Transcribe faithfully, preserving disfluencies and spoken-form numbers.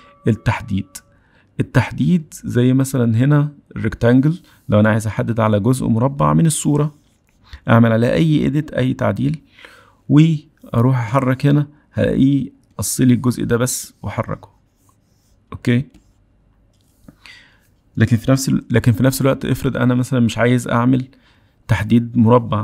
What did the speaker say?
التحديد. التحديد زي مثلا هنا الريكتانجل، لو انا عايز احدد على جزء مربع من الصورة اعمل عليه اي اديت اي تعديل واروح احرك هنا هلاقيه قصلي الجزء ده بس واحركه. اوكي، لكن في نفس لكن في نفس الوقت افرض انا مثلا مش عايز اعمل تحديد مربع،